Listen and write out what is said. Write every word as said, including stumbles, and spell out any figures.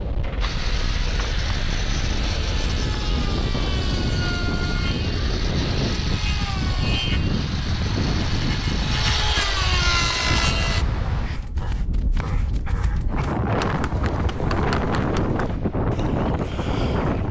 (no speech)